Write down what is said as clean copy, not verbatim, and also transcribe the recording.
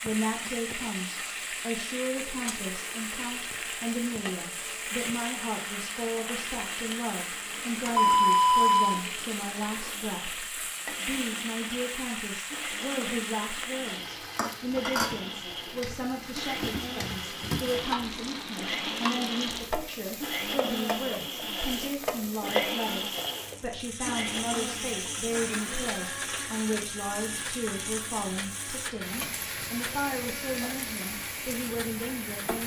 When that day comes, assure the Countess and Count and Emilia that my heart was full of respect and love and gratitude towards them till my last breath. These, my dear Countess, were his last words. In the distance were some of the shepherd's friends who were coming to meet him, and underneath the picture were these words, printed in large letters. But she found her mother's face buried in the pillow, on which large tears were falling to stand, and the fire was so near him that he was in danger of